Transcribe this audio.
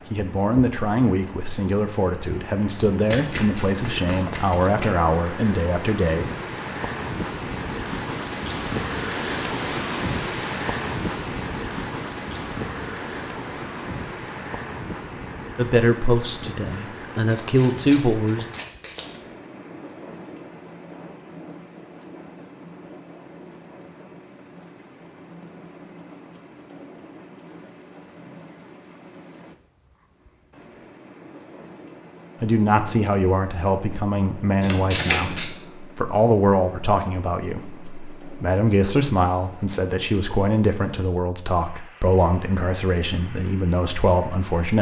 He had borne the trying week with singular fortitude, having stood there in the place of shame hour after hour and day after day. A better post today, and I've killed 2 boars. I do not see how you are to help becoming man and wife now. For all the world, we're talking about you. Madame Goesler smiled and said that she was quite indifferent to the world's talk. Prolonged incarceration than even those 12 unfortunate